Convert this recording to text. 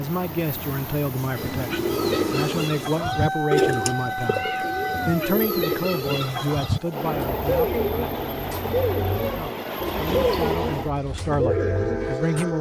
As my guest, you're entitled to my protection, and I shall make what reparations in my power. Then turning to the cowboy who had stood by him and bridle Starlight, to bring him